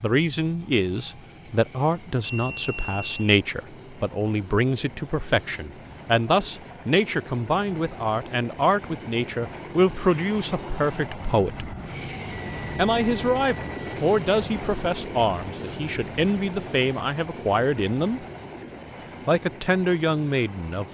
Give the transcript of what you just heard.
The reason is that art does not surpass nature, but only brings it to perfection, and thus nature combined with art and art with nature will produce a perfect poet. Am I his rival, or does he profess arms that he should envy the fame I have acquired in them? Like a tender young maiden of